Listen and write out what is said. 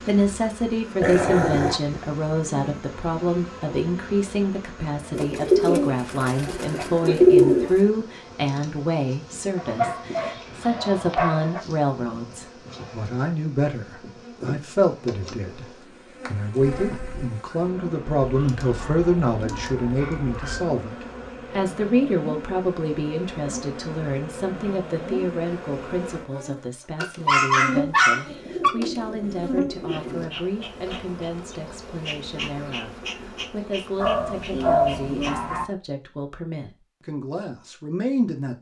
The necessity for this invention arose out of the problem of increasing the capacity of telegraph lines employed in through and way service, such as upon railroads. But I knew better. I felt that it did, and I waited and clung to the problem until further knowledge should enable me to solve it. As the reader will probably be interested to learn something of the theoretical principles of this fascinating invention, we shall endeavor to offer a brief and condensed explanation thereof, with as little technicality as the subject will permit. Glass remained in that